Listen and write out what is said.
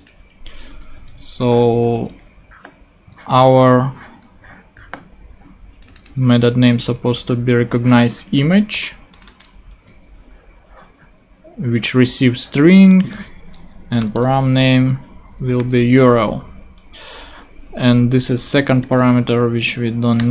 So our method name supposed to be recognize image, which receives string, and param name will be URL. And this is second parameter which we don't